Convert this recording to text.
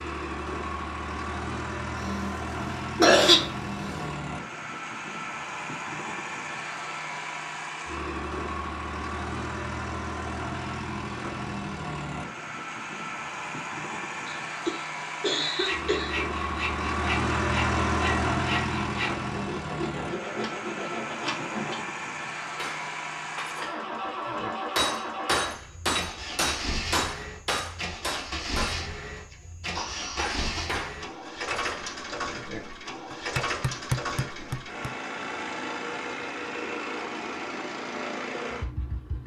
(no speech)